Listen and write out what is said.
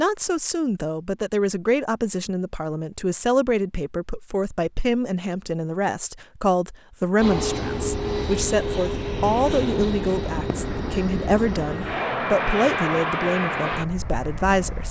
Not so soon, though, but that there was a great opposition in the Parliament to a celebrated paper put forth by Pym and Hampden and the rest, called the Remonstrance, which set forth all the illegal acts the king had ever done, but politely laid the blame of them on his bad advisers.